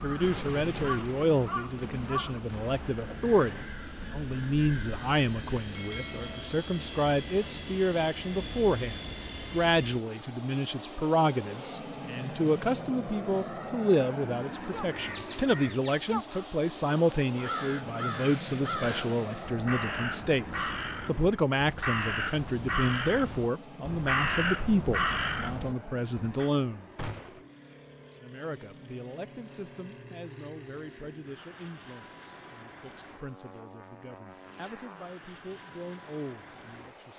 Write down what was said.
To reduce hereditary royalty to the condition of an elective authority, the only means that I am acquainted with are to circumscribe its sphere of action beforehand, gradually to diminish its prerogatives, and to accustom the people to live without its protection. 10 of these elections took place simultaneously by the votes of the special electors in the different States. The political maxims of the country depend therefore on the mass of the people, not on the President alone. In America, the elective system has no very prejudicial influence on the fixed principles of the government, advocated by a people grown old in the exercise